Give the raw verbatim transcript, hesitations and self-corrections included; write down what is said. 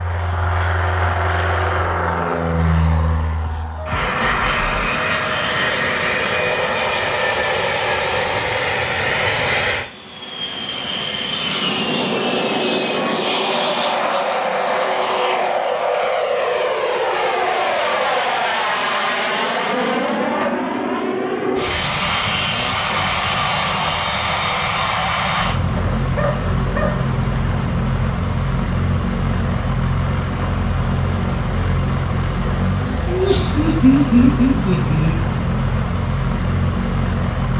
(no speech)